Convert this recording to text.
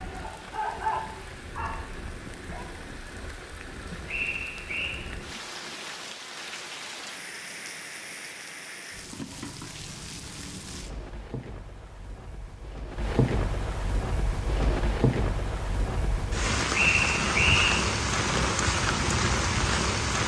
(no speech)